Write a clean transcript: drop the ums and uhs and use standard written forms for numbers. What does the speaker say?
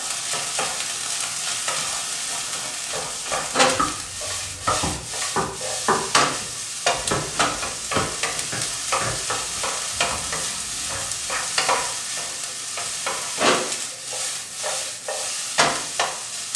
(no speech)